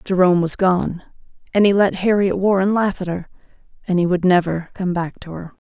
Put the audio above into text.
Jerome was gone, and he let Harriet Warren laugh at her, and he would never come back to her.